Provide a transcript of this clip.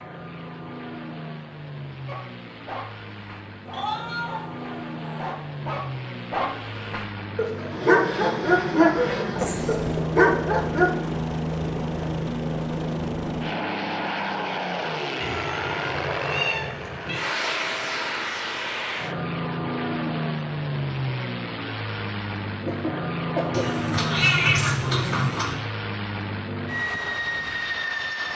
(no speech)